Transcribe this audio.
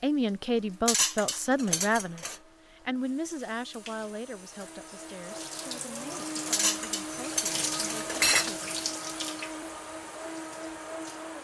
Amy and Katie both felt suddenly ravenous, and when Mrs. Ashe a while later was helped up the stairs, she was amazed to find them even closer than they